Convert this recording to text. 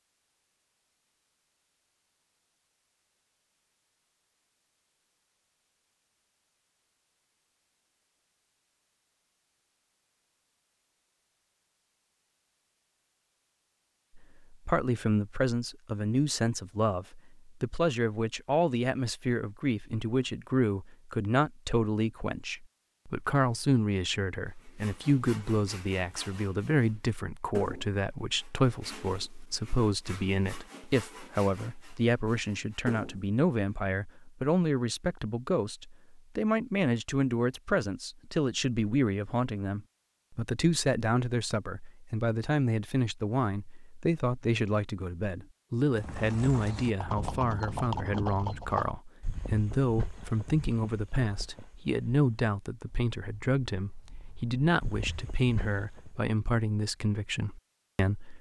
partly from the presence of a new sense of love, the pleasure of which all the atmosphere of grief into which it grew could not totally quench. But Carl soon reassured her, and a few good blows of the axe revealed a very different core to that which Teufelsforst supposed to be in it. If, however, the apparition should turn out to be no vampire, but only a respectable ghost, they might manage to endure its presence till it should be weary of haunting them. But the two sat down to their supper, and by the time they had finished the wine, they thought they should like to go to bed. Lilith had no idea how far her father had wronged Carl, and though, from thinking over the past, he had no doubt that the painter had drugged him, he did not wish to pain her by imparting this conviction. And,